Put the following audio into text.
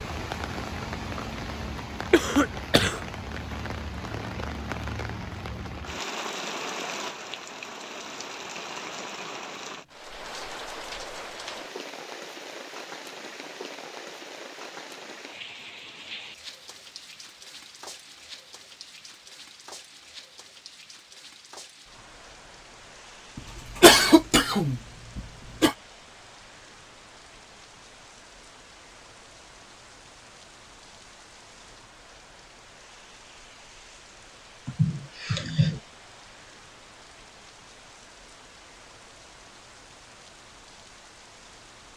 (no speech)